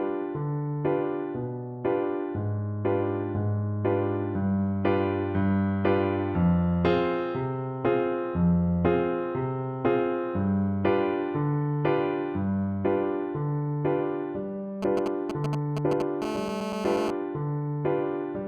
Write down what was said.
(no speech)